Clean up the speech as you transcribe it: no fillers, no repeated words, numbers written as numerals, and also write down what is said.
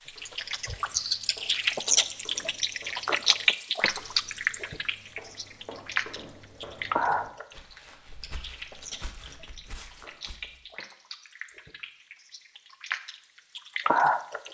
(no speech)